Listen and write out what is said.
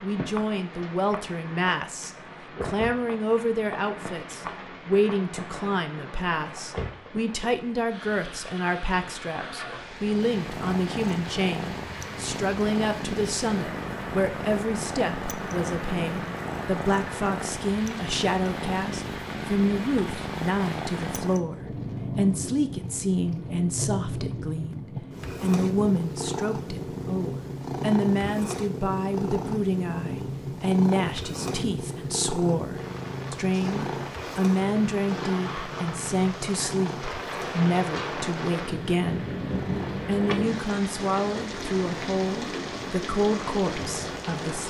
We joined the weltering mass, clamoring over their outfits, waiting to climb the pass. We tightened our girths and our pack straps. We linked on the human chain, struggling up to the summit where every step was a pain. The black fox skin a shadow cast from the roof nigh to the floor, and sleek it seemed and soft it gleamed, and the woman stroked it o'er. And the man stood by with a brooding eye, and gnashed his teeth and swore. Strained, a man drank deep and sank to sleep, never to wake again. And the Yukon swallowed through a hole the cold corpse of the